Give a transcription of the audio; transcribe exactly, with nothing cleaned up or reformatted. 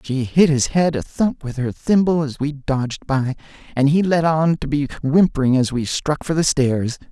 She hit his head a thump with her thimble as we dodged by, and he let on to be whimpering as we struck for the stairs.